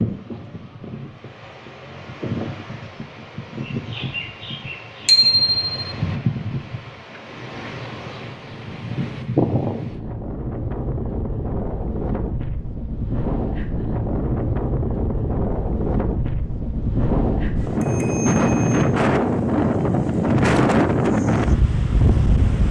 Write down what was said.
(no speech)